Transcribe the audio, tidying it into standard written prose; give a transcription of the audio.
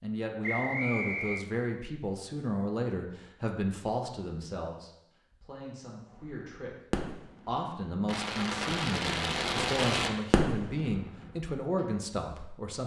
And yet we all know that those very people, sooner or later, have been false to themselves, playing some queer trick, often the most insinuating, to form from a human being into an organ stump or something.